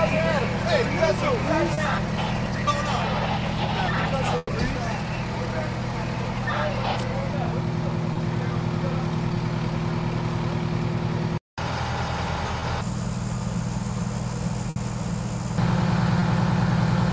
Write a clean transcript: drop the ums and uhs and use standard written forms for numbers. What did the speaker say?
(no speech)